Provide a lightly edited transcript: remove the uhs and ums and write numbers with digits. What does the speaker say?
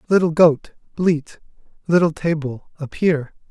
Little goat, bleat. Little table, appear.